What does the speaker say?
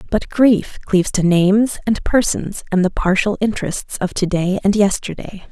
But grief cleaves to names and persons and the partial interests of today and yesterday.